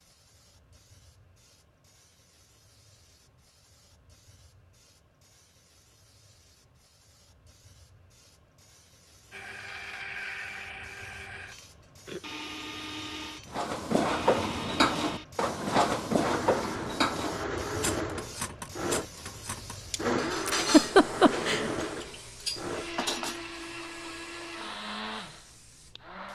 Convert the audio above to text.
(no speech)